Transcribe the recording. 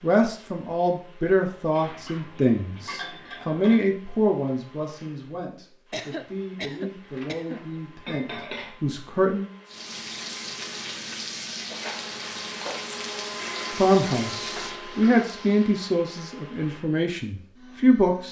Rest from all bitter thoughts and things. How many a poor one's blessings went with thee beneath the low green tent, whose curtain farmhouse. We had scanty sources of information, few books,